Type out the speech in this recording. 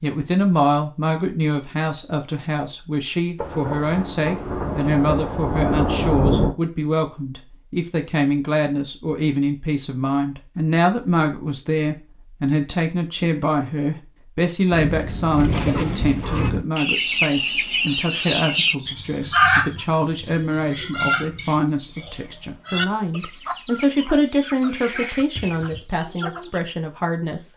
Yet within a mile Margaret knew of house after house where she, for her own sake, and her mother for her Aunt Shaw's, would be welcomed, if they came in gladness or even in peace of mind. And now that Margaret was there, and had taken a chair by her, Bessie lay back silent and content to look at Margaret's face and touch her articles of dress with a childish admiration of their fineness of texture. Her mind, and so she put a different interpretation on this passing expression of hardness.